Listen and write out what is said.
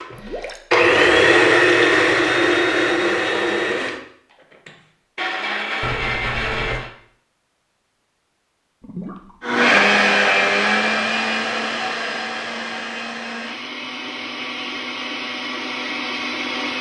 (no speech)